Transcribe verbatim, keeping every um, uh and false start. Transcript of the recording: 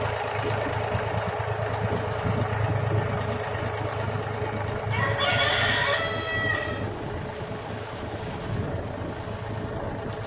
(no speech)